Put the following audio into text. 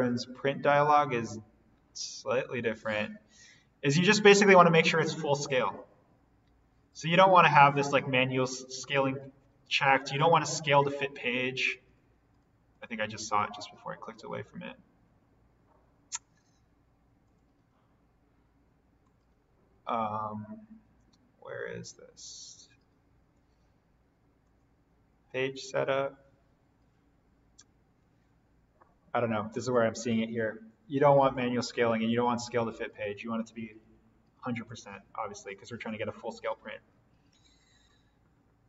Print dialog is slightly different, is you just basically want to make sure it's full scale. So you don't want to have this like manual scaling checked. You don't want to scale to fit page. I think I just saw it just before I clicked away from it. Where is this? Page setup. I don't know. This is where I'm seeing it here. You don't want manual scaling, and you don't want scale to fit page. You want it to be 100%, obviously, because we're trying to get a full scale print.